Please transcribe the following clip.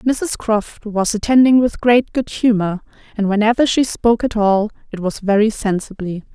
Mrs. Croft was attending with great good humour, and whenever she spoke at all, it was very sensibly.